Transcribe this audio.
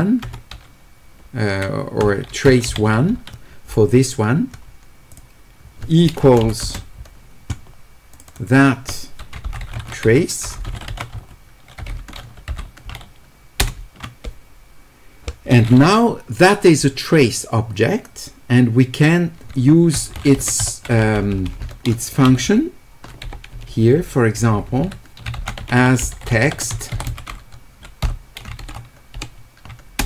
or trace 1 for this one equals that trace, and now that is a trace object, and we can use its function here, for example, as text